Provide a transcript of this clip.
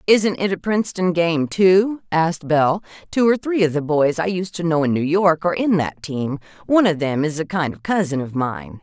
"Isn't it a Princeton game, too?" asked Belle. "2 or 3 of the boys I used to know in New York are in that team. One of them is a kind of cousin of mine."